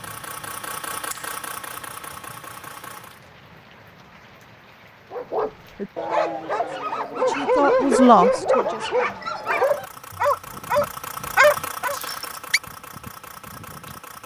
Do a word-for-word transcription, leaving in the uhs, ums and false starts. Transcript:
Which you thought was lost, it just